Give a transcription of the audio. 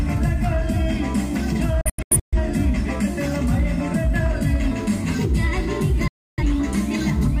(no speech)